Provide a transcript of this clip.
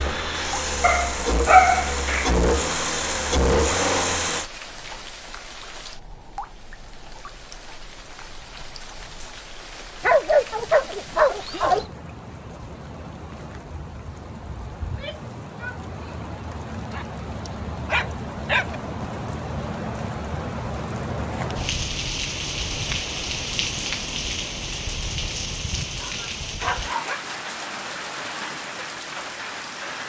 (no speech)